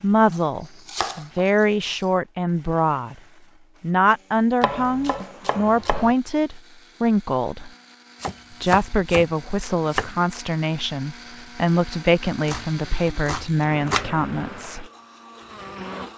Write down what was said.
Muzzle very short and broad, not underhung nor pointed, wrinkled. Jasper gave a whistle of consternation and looked vacantly from the paper to Marian's countenance.